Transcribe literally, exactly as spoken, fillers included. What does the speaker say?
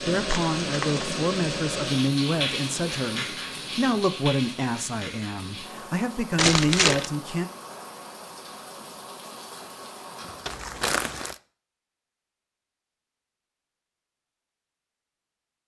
Thereupon I wrote four measures of the minuet and said to her, "Now look what an ass I am. I have begun the minuet and can't..."